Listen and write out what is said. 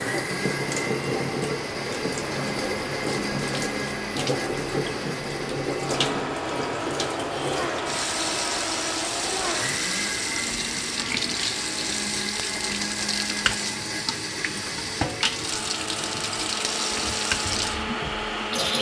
(no speech)